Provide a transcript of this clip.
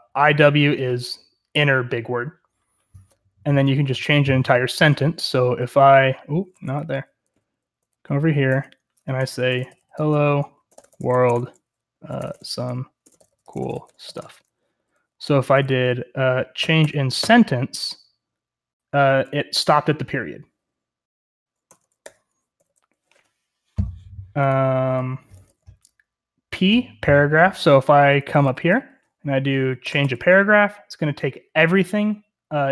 IW is inner big word. And then you can just change an entire sentence. So if I, not there, come over here and I say, hello world, some cool stuff. So if I did change in sentence, it stopped at the period. P, paragraph. So if I come up here and I do change a paragraph, it's going to take everything